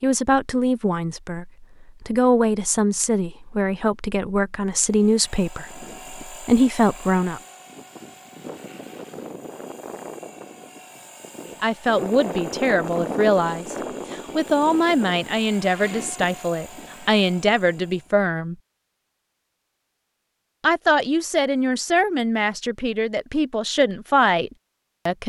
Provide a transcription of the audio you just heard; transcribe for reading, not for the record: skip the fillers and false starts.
He was about to leave Winesburg, to go away to some city where he hoped to get work on a city newspaper, and he felt grown up. I felt would be terrible if realized. With all my might, I endeavored to stifle it. I endeavored to be firm. "I thought you said in your sermon, Master Peter, that people shouldn't fight."